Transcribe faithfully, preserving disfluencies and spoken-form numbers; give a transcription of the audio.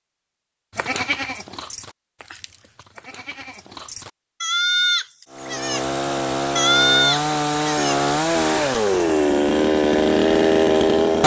(no speech)